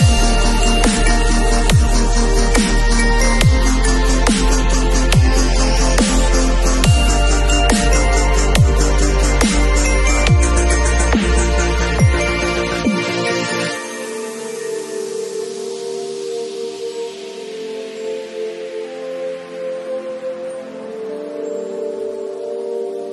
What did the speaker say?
(no speech)